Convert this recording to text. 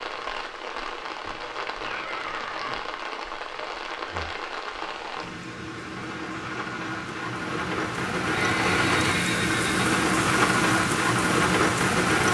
(no speech)